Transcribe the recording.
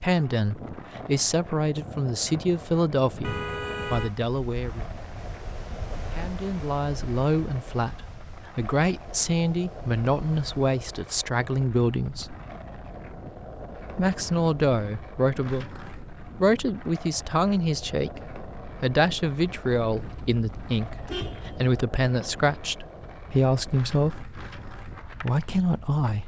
Hamden is separated from the city of Philadelphia by the Delaware River. Hamden lies low and flat, a great sandy, monotonous waste of straggling buildings. Max Nordau wrote a book, wrote it with his tongue in his cheek, a dash of vitriol in the ink, and with a pen that scratched. He asked himself, "Why cannot I